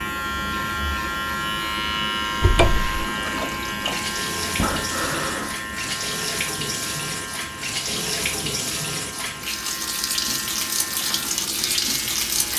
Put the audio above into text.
(no speech)